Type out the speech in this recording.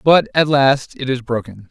But at last it is broken.